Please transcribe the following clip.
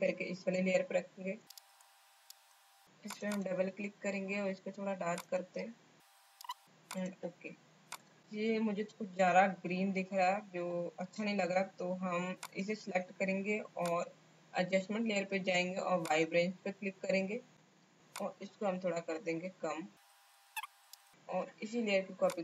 करके इस वाले लेयर पर रखेंगे। इस पर हम डबल क्लिक करेंगे और इसको थोड़ा डार्क करते हैं एंड ओके। ये मुझे कुछ ज़्यादा ग्रीन दिख रहा है जो अच्छा नहीं लग रहा, तो हम इसे सिलेक्ट करेंगे और एडजस्टमेंट लेयर पे जाएंगे और वाइब्रेंस पे क्लिक करेंगे और इसको हम थोड़ा कर देंगे कम और इसी लेयर की कॉपी